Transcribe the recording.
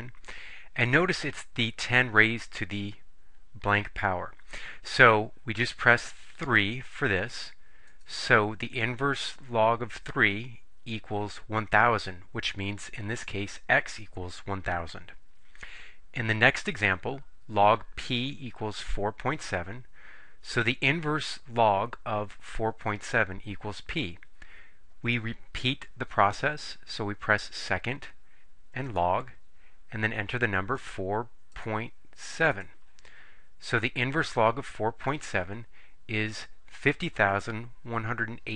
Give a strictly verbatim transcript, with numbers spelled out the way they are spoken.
And notice it's the ten raised to the blank power. So we just press three for this. So the inverse log of three equals one thousand, which means in this case x equals one thousand. In the next example, log p equals four point seven. So the inverse log of four point seven equals p. We repeat the process, so we press second and log, and then enter the number four point seven. So the inverse log of four point seven is fifty thousand one hundred eighty.